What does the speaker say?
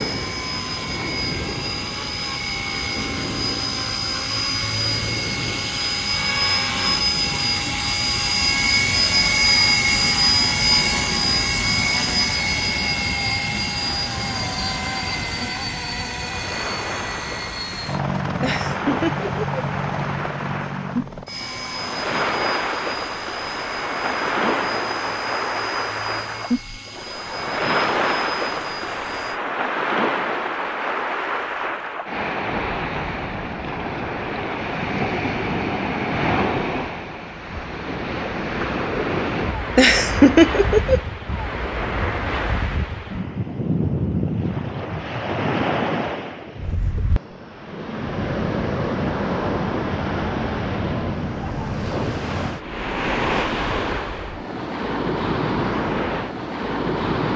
(no speech)